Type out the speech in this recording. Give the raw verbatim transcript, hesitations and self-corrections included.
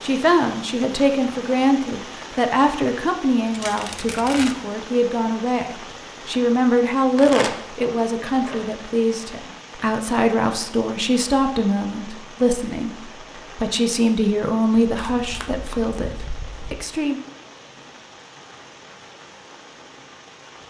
She found she had taken for granted that after accompanying Ralph to Gardencourt he had gone away. She remembered how little it was a country that pleased him. Outside Ralph's door she stopped a moment, listening, but she seemed to hear only the hush that filled it. Extreme.